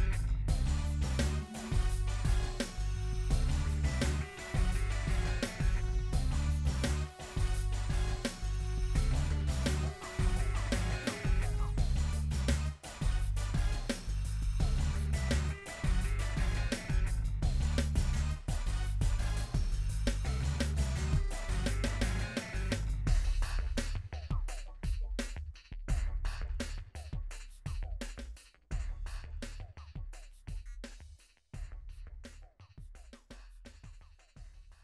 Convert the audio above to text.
(no speech)